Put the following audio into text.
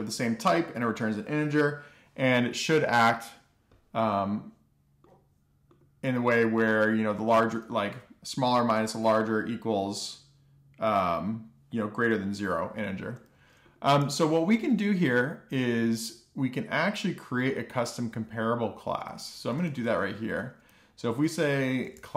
of the same type, and it returns an integer, and it should act in a way where, you know, the larger, like smaller minus a larger equals, you know, greater than 0 integer. So what we can do here is we can actually create a custom comparable class. So I'm going to do that right here. So if we say